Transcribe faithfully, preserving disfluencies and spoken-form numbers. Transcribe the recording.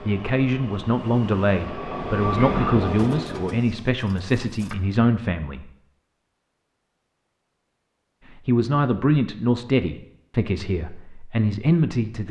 The occasion was not long delayed, but it was not because of illness or any special necessity in his own family. He was neither brilliant nor steady, Fekes here, and his enmity to